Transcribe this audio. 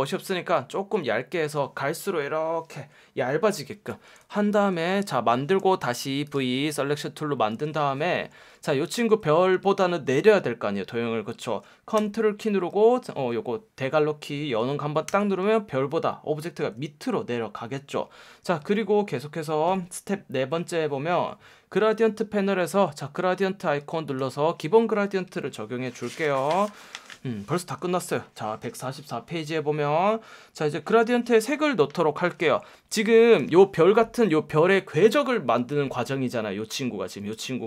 멋이 없으니까 조금 얇게 해서 갈수록 이렇게 얇아지게끔 한 다음에 자 만들고 다시 V 셀렉션 툴로 만든 다음에 자 요 친구 별보다는 내려야 될 거 아니에요 도형을. 그쵸. 컨트롤 키 누르고 요거 대괄호 키 여는 거 한번 딱 누르면 별보다 오브젝트가 밑으로 내려가겠죠. 자 그리고 계속해서 스텝 4번째 보면 그라디언트 패널에서 자 그라디언트 아이콘 눌러서 기본 그라디언트를 적용해 줄게요. 벌써 다 끝났어요. 자 144페이지에 보면 자 이제 그라디언트에 색을 넣도록 할게요. 지금 요 별 같은 요 별의 궤적을 만드는 과정이잖아요. 요 친구가 지금 요 친구